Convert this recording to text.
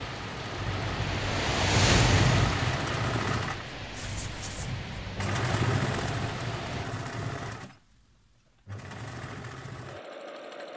(no speech)